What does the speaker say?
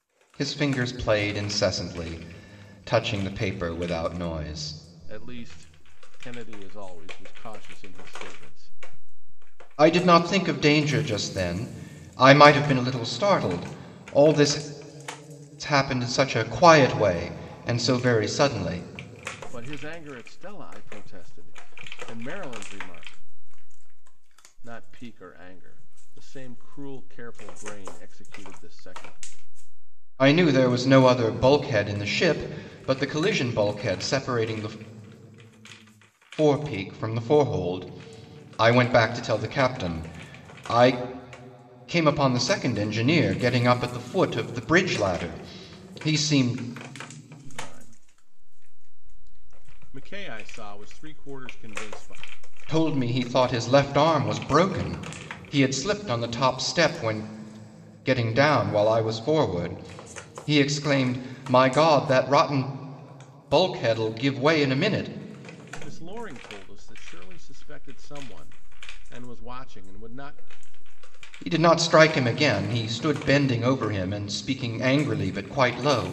His fingers played incessantly, touching the paper without noise. At least, Kennedy, as always, was cautious in his statements. I did not think of danger just then. I might have been a little startled. All this happened in such a quiet way, and so very suddenly. But his anger at Stella, I protested, and Marilyn's remark. Not pique or anger. The same cruel, careful brain executed this second. I knew there was no other bulkhead in the ship, but the collision bulkhead separating the forepeak from the forehold. I went back to tell the captain. I came upon the second engineer getting up at the foot of the bridge ladder. He seemed... McKay, I saw, was 3/4 convinced. Told me he thought his left arm was broken. He had slipped on the top step when getting down while I was forward. He exclaimed, "My God, that rotten bulkhead'll give way in a minute." Miss Loring told us that Shirley suspected someone and was watching and would not... He did not strike him again. He stood bending over him and speaking angrily but quite low.